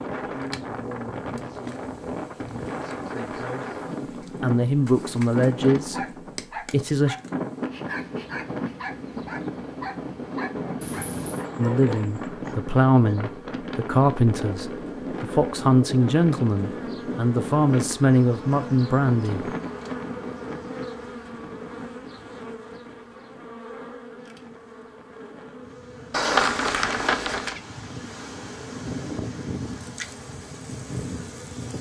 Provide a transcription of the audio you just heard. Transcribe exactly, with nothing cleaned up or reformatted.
And the hymn books on the ledges. It is a the living, the ploughmen, the carpenters, the fox-hunting gentlemen, and the farmers smelling of mutton brandy.